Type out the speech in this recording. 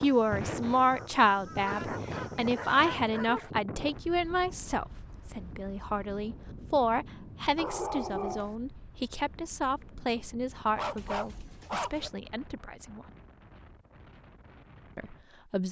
You are a smart child, Bab, and if I had enough I'd take you in myself," said Billy heartily, for, having sisters of his own, he kept a soft place in his heart for girls, especially enterprising ones.